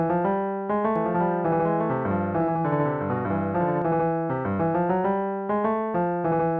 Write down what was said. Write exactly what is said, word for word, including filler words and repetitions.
(no speech)